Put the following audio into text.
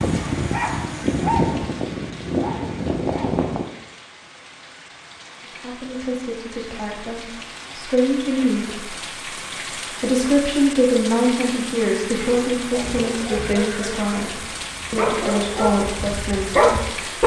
Associated character, strange and unique. A description given 900 years before the Westminster Bill was described, which was called Westminster.